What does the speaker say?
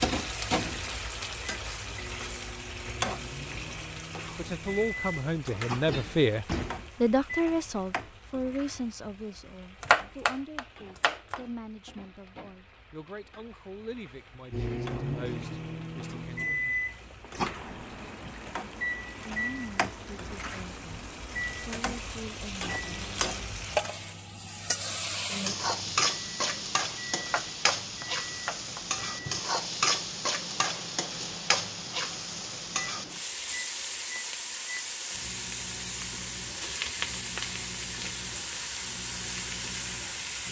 But it will all come home to him, never fear. The doctor resolved, for reasons of his own, to undertake the management of all. Your great-uncle Lillyvick, my dear, interposed Mr. Kenton. Long stood before him, sorrowful and meek.